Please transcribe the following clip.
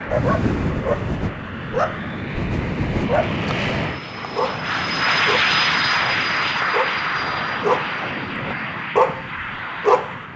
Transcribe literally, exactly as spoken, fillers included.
(no speech)